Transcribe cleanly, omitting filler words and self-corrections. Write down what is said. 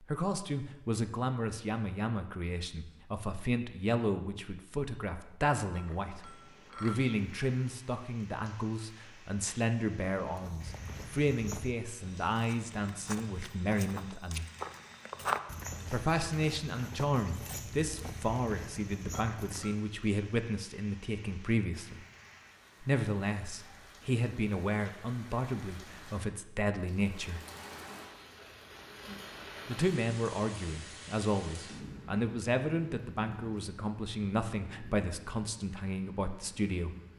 Her costume was a glamorous yama-yama creation of a faint yellow which would photograph dazzling white, revealing trim stocking the ankles and slender bare arms, framing face and eyes dancing with merriment and... For fascination and charm, this far exceeded the banquet scene which we had witnessed in the taking previously. Nevertheless, he had been aware undoubtedly of its deadly nature. The two men were arguing, as always, and it was evident that the banker was accomplishing nothing by this constant hanging about the studio,